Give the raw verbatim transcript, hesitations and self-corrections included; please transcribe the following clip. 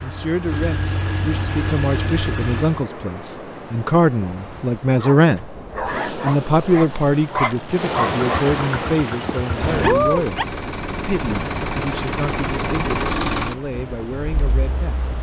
Monsieur de Retz wished to become archbishop in his uncle's place, and cardinal, like Mazarin, and the popular party could with difficulty accord him a favour so entirely royal. Pity that he should not be distinguished in the melee by wearing a red hat.